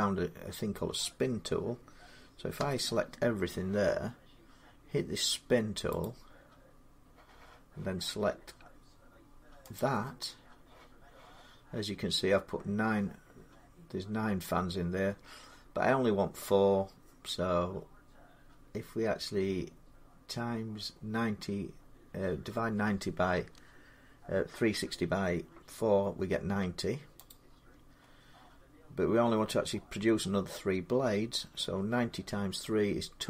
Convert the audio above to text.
found a thing called a spin tool. So if I select everything there, hit this spin tool, and then select that, as you can see I've put 9, there's 9 fans in there, but I only want 4, so if we actually times 90, divide 90 by 360 by 4, we get 90. But we only want to actually produce another 3 blades, so 90 times 3 is